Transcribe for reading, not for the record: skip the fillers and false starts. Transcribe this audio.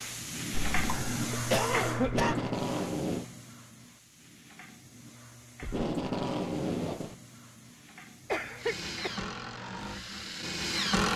(no speech)